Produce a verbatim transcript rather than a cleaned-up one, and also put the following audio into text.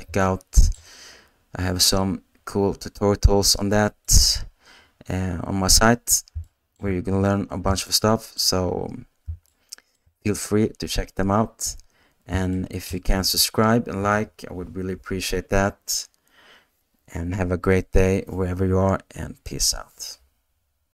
check out. I have some cool tutorials on that uh, on my site, where you can learn a bunch of stuff, so feel free to check them out. And if you can subscribe and like, I would really appreciate that. And have a great day wherever you are, and peace out.